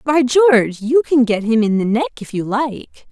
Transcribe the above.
By George, you can get him in the neck if you like.